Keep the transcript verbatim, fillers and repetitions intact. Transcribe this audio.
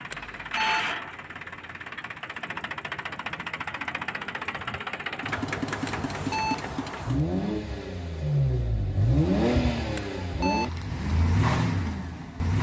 (no speech)